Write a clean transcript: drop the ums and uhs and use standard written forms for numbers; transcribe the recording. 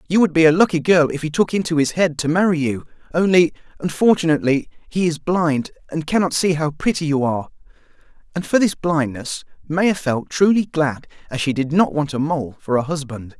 You would be a lucky girl if he took into his head to marry you, only, unfortunately, he is blind and cannot see how pretty you are." And for this blindness, Maya felt truly glad, as she did not want a mole for a husband.